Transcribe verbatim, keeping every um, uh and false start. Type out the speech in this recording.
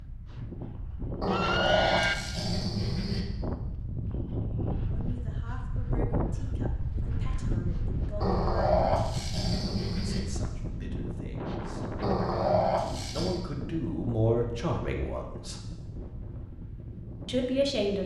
Only the half of a broken teacup with a petal on it and golden wine. No one could say such bitter things. No one could do more charming ones. Should be ashamed of